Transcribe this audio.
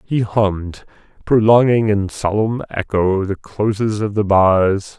he hummed, prolonging in solemn echo the closes of the bars.